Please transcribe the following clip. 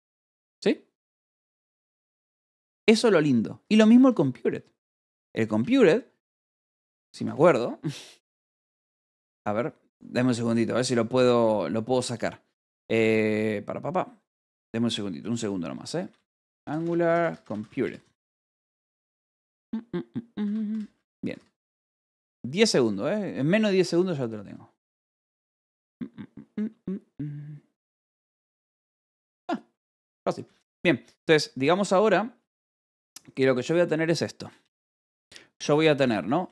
¿Sí? Eso es lo lindo. Y lo mismo el Computed. El Computed, si me acuerdo. A ver, dame un segundito, a ver si lo puedo sacar. Dame un segundito, un segundo nomás, Angular Computed. Bien. 10 segundos, En menos de 10 segundos ya te lo tengo. Fácil. Bien, entonces, digamos ahora que lo que yo voy a tener es esto. Yo voy a tener, ¿no?